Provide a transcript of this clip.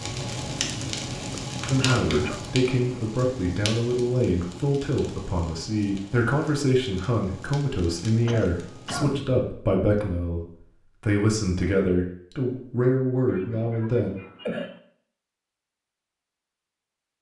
And Howard, taking abruptly down a little lane, full tilt upon the sea. Their conversation hung comatose in the air, switched up by Bechamel. They listened together, a rare word now and then.